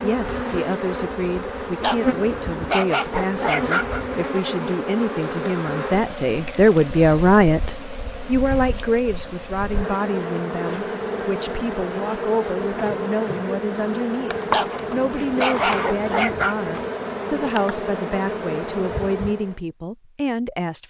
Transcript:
Yes, the others agreed. We can't wait till the day of the Passover. If we should do anything to him on that day, there would be a riot. You are like graves with rotting bodies in them, which people walk over without knowing what is underneath. Nobody knows how bad you are. To the house by the back way to avoid meeting people, and asked